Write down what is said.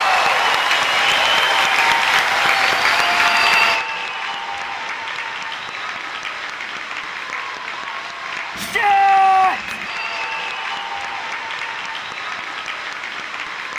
Shit!